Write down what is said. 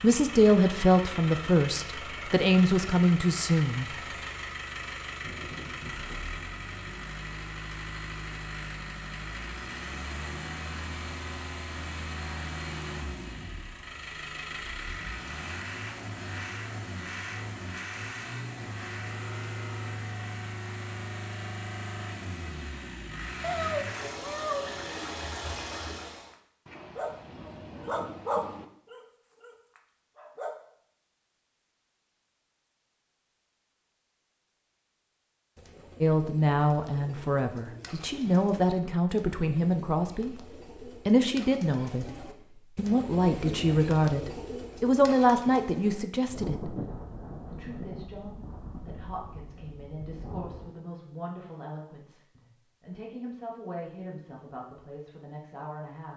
Mrs. Dale had felt from the first that Eames was coming too soon. Failed now and forever. Did she know of that encounter between him and Crosbie? And if she did know of it, in what light did she regard it? It was only last night that you suggested it. The truth is, John, that Hopkins came in and discoursed with the most wonderful eloquence, and taking himself away, hid himself about the place for the next hour and a half.